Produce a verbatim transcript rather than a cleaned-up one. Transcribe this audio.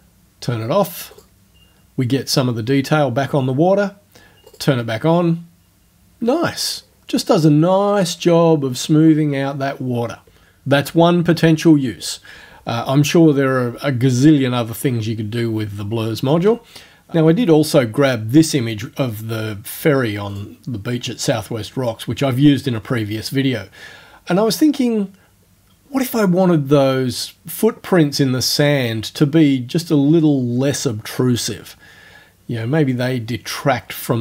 Turn it off. We get some of the detail back on the water. Turn it back on. Nice. Just does a nice job of smoothing out that water. That's one potential use. Uh, I'm sure there are a gazillion other things you could do with the blurs module. Now, I did also grab this image of the ferry on the beach at Southwest Rocks, which I've used in a previous video. And I was thinking, what if I wanted those footprints in the sand to be just a little less obtrusive? You know, maybe they detract from